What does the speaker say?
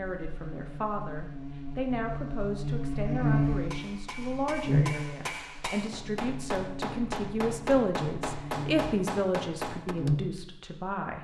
inherited from their father, they now propose to extend their operations to a larger area and distribute soap to contiguous villages, if these villages could be induced to buy.